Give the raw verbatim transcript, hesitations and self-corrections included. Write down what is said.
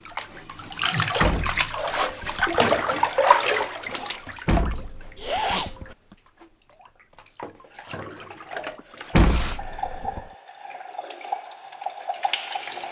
(no speech)